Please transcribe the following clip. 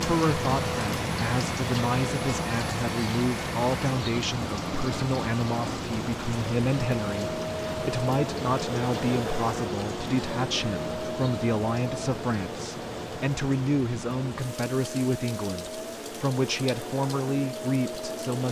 Emperor thought that, as the demise of his aunt had removed all foundation of personal animosity between him and Henry, it might not now be impossible to detach him from the alliance of France, and to renew his own confederacy with England, from which he had formerly reaped so much